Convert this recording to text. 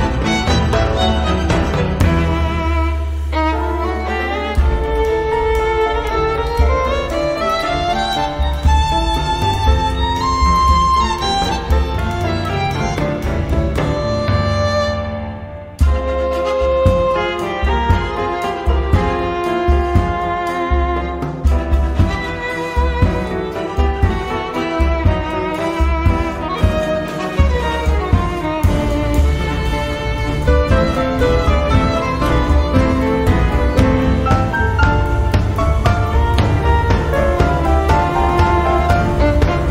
(no speech)